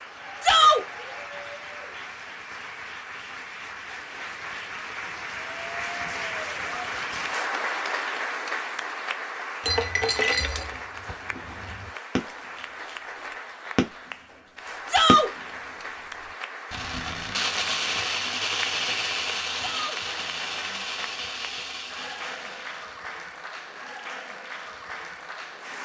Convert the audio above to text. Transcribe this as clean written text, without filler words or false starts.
No!